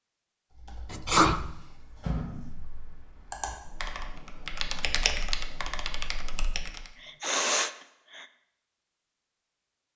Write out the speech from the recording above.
(no speech)